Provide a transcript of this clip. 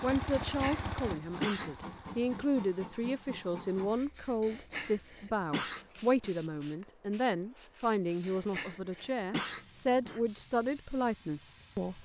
When Sir Charles Collingham entered, he included the three officials in one cold, stiff bow, waited a moment, and then, finding he was not offered a chair, said with studied politeness: